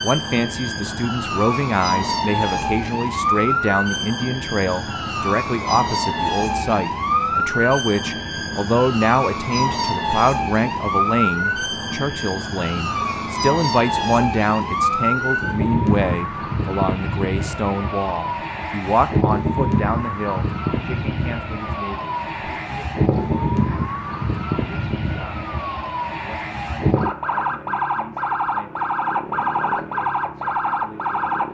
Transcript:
One fancies the students' roving eyes may have occasionally strayed down the Indian Trail directly opposite the old site, a trail which, although now attained to the proud rank of a lane, Churchill's Lane, still invites one down its tangled green way along the gray stone wall. He walked on foot down the hill, shaking hands with his neighbors.